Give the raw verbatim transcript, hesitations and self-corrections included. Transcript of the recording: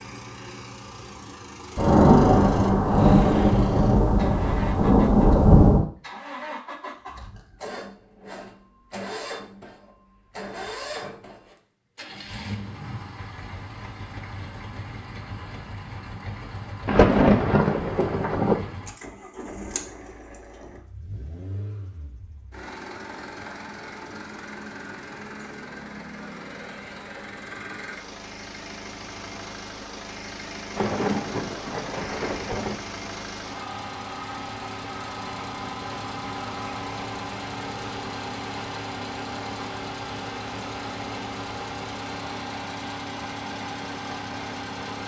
(no speech)